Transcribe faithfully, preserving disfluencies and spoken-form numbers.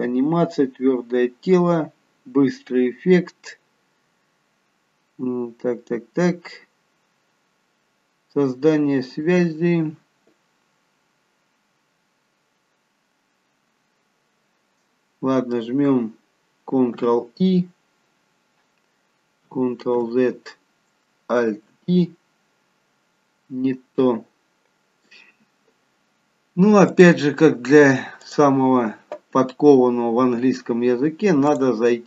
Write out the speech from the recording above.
Анимация, твердое тело, быстрый эффект. Так, так, так. Создание связи. Ладно, жмем контрол-И, контрол-зет, альт-И. Не то. Ну, опять же, как для самого подкованного в английском языке, надо зайти